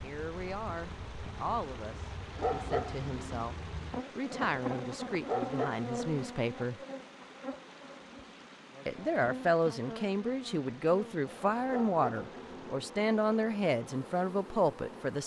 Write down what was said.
Here we are, all of us, he said to himself, retiring discreetly behind his newspaper. There are fellows in Cambridge who would go through fire and water, or stand on their heads in front of a pulpit for the